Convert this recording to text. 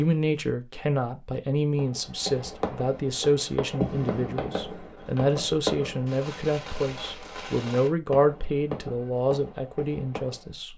Human nature cannot by any means subsist without the association of individuals, and that association never could have place, were no regard paid to the laws of equity and justice.